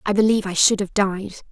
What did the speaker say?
I believe I should have died.